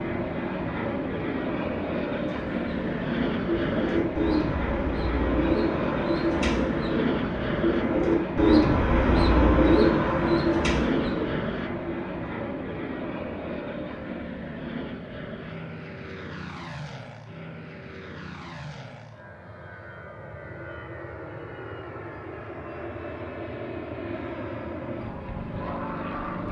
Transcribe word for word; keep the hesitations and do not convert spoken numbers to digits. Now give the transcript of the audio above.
(no speech)